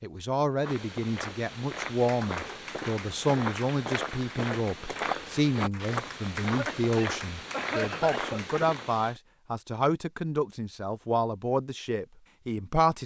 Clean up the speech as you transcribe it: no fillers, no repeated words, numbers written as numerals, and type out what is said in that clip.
It was already beginning to get much warmer, though the sun was only just peeping up, seemingly from beneath the ocean. Gave Bob some good advice as to how to conduct himself while aboard the ship. He imparted